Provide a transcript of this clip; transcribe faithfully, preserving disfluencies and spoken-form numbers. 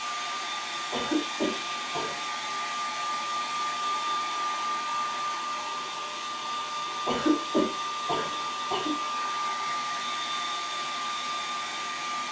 (no speech)